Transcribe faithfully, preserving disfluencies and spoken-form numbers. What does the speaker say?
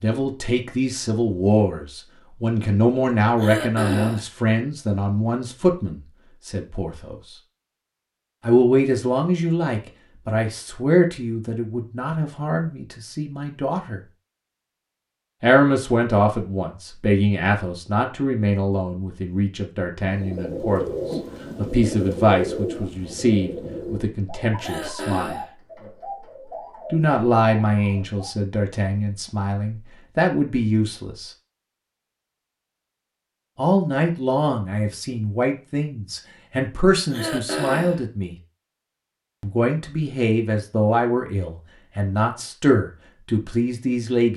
Devil take these civil wars. One can no more now reckon on one's friends than on one's footmen, said Porthos. I will wait as long as you like, but I swear to you that it would not have harmed me to see my daughter. Aramis went off at once, begging Athos not to remain alone within reach of D'Artagnan and Porthos, a piece of advice which was received with a contemptuous smile. Do not lie, my angel, said D'Artagnan, smiling. That would be useless. All night long I have seen white things and persons who smiled at me. I am going to behave as though I were ill, and not stir to please these ladies.